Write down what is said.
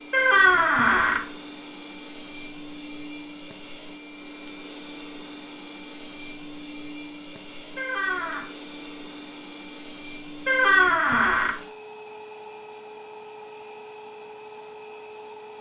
(no speech)